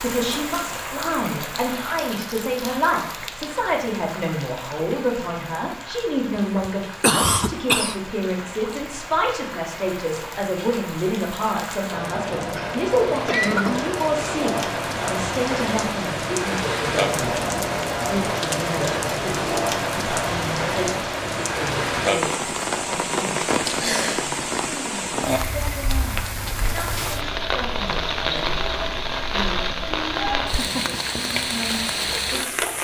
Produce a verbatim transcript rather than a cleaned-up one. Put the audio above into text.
because she must fly and hide to save her life. Society has no more hold upon her. She need no longer fight to keep up appearances in spite of her status as a woman living apart from her husband. Little better than you foresee and stay to nothing.